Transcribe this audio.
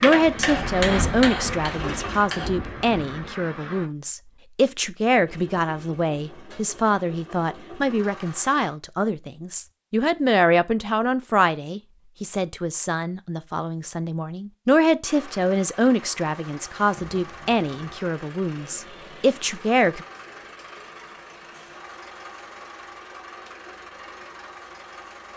Nor had Tifto in his own extravagance caused the Duke any incurable wounds. If Tregear could be got out of the way, his father, he thought, might be reconciled to other things. "You had Mary up in town on Friday?" he said to his son on the following Sunday morning. Nor had Tifto in his own extravagance caused the Duke any incurable wounds. If Tregear could